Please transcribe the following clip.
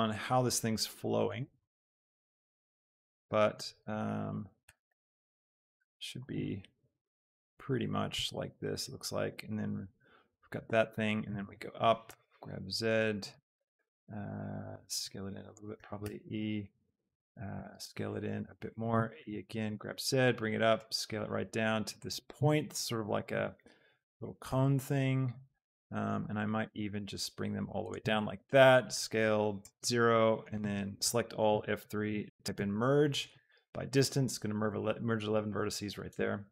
on how this thing's flowing, but should be pretty much like this, it looks like. And then we've got that thing, and then we go up, grab Z, scale it in a little bit, probably E, scale it in a bit more, E again, grab Z, bring it up, scale it right down to this point, sort of like a little cone thing. And I might even just bring them all the way down like that, scale 0, and then select all, F3, type in merge by distance. It's going to merge 11 vertices right there.